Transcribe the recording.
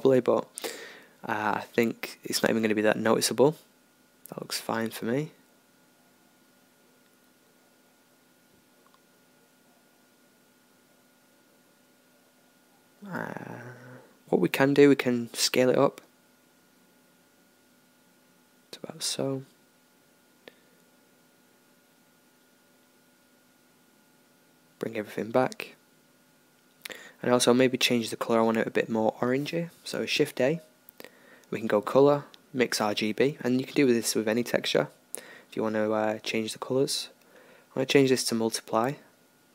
but I think it's not even going to be that noticeable. That looks fine for me. What we can do, we can scale it up to about so. Bring everything back. And also maybe change the colour. I want it a bit more orangey. So Shift A, we can go colour, mix RGB, and you can do this with any texture if you want to change the colours. I want to change this to multiply.